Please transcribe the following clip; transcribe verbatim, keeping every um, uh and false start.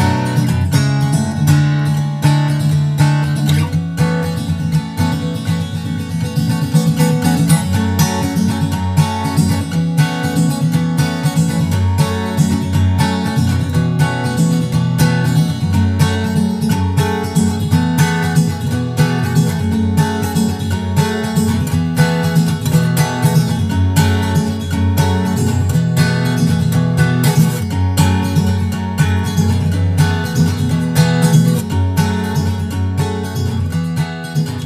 (no speech)